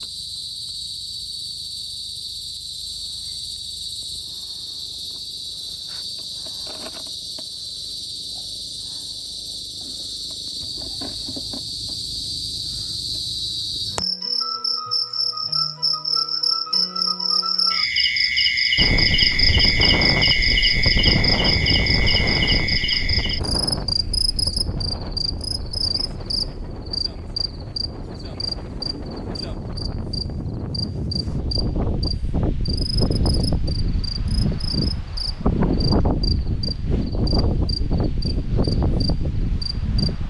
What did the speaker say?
(no speech)